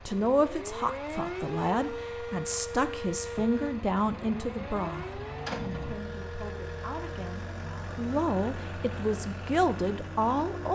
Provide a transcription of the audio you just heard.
to know if it's hot," thought the lad, and stuck his finger down into the broth, and when he pulled it out again, lo! it was gilded all over.